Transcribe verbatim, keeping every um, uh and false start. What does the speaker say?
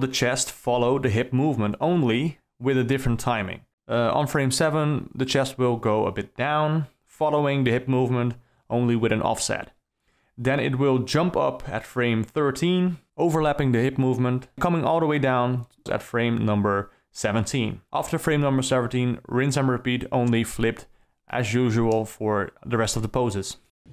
the chest follow the hip movement only with a different timing. Uh, on frame seven, the chest will go a bit down, following the hip movement only with an offset. Then it will jump up at frame thirteen, overlapping the hip movement, coming all the way down at frame number seventeen. After frame number seventeen, rinse and repeat, only flipped as usual for the rest of the poses.